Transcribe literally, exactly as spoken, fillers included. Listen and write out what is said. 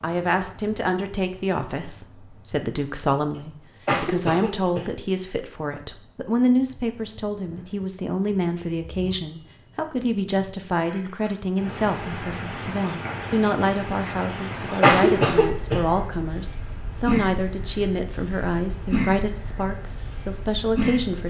"I have asked him to undertake the office," said the Duke solemnly, "because I am told that he is fit for it." But when the newspapers told him that he was the only man for the occasion, how could he be justified in crediting himself in preference to them? "Do not light up our houses with our brightest lamps for all comers," so neither did she emit from her eyes their brightest sparks till special occasion for